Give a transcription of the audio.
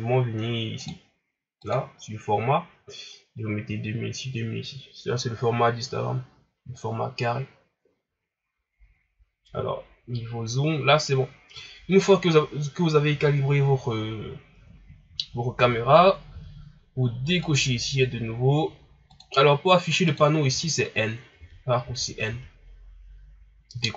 vont venir ici, là, sur format, et vous mettez 2000 ici, 2000 ici. Ça, c'est le format d'Instagram, le format carré. Alors, niveau zoom, là, c'est bon. Une fois que vous avez calibré votre caméra, vous décochez ici de nouveau. Alors, pour afficher le panneau ici, c'est N. Raccourci N.